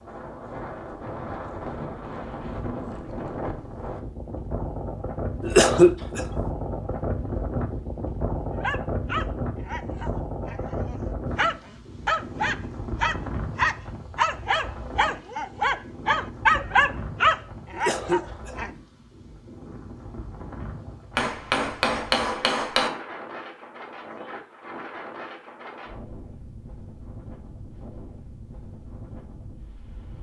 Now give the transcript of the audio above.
(no speech)